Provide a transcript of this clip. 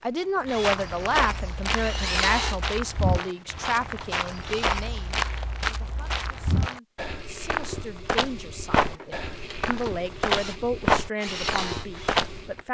I did not know whether to laugh and compare it to the National Baseball League's trafficking in big names, or to hunt for some sinister danger side of it, from the lake to where the boat was stranded upon the beach, but